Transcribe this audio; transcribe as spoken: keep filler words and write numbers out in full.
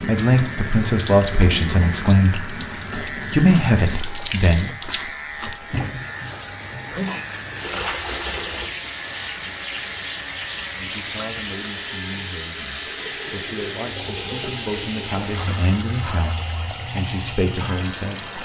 At length the princess lost patience and exclaimed, "You may have it, then." And she saw the maiden singing radiant, for she had watched the sleeping both in the cottage and in the town, and she spake to her and said,